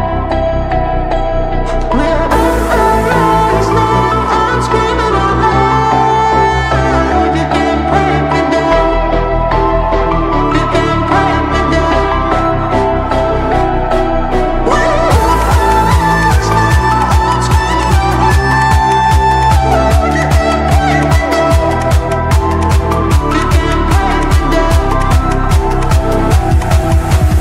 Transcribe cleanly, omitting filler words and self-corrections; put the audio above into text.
(no speech)